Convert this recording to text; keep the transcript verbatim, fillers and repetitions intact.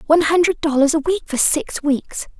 one hundred dollars a week for six weeks.